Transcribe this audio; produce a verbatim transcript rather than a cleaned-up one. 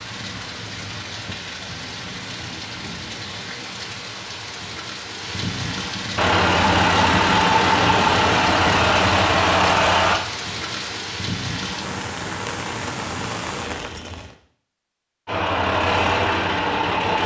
(no speech)